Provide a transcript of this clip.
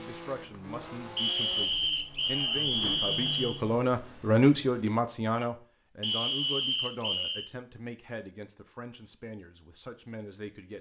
destruction must needs be completed. In vain did Fabrizio Colonna, Ranunzio di Marziano, and Don Ugo di Cardona attempt to make head against the French and Spaniards with such men as they could get